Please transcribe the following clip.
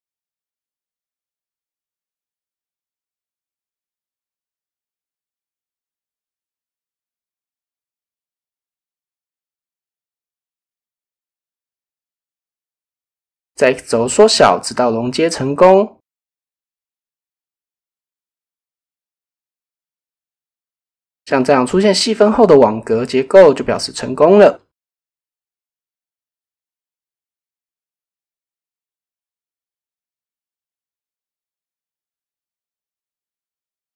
在 X 轴缩小，直到熔接成功。像这样出现细分后的网格结构，就表示成功了。